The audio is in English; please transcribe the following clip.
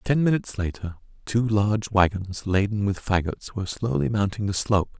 10 minutes later, 2 large wagons laden with faggots were slowly mounting the slope